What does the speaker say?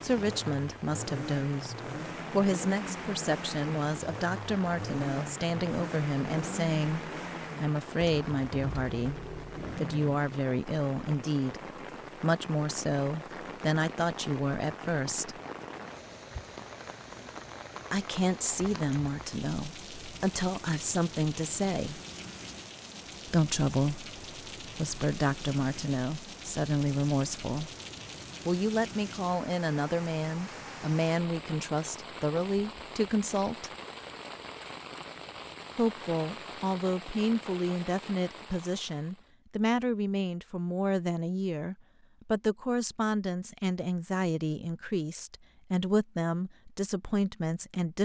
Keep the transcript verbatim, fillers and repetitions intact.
Sir Richmond must have dozed, for his next perception was of Doctor Martineau standing over him and saying, "I'm afraid, my dear Hardy, that you are very ill indeed, much more so than I thought you were at first." "I can't see them, Martineau, until I've something to say." "Don't trouble," whispered Doctor Martineau, suddenly remorseful. "Will you let me call in another man, a man we can trust thoroughly, to consult?" Hopeful, although painfully indefinite position, the matter remained for more than a year, but the correspondence and anxiety increased, and with them disappointments and